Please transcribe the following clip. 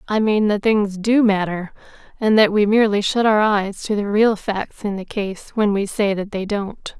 I mean that things do matter, and that we merely shut our eyes to the real facts in the case when we say that they don't.